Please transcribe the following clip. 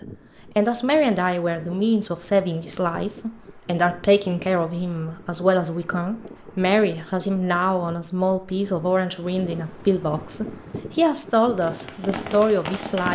And as Mary and I were the means of saving his life, and are taking care of him as well as we can, Mary has him now on a small piece of orange rind in a pillbox. He has told us the story of his life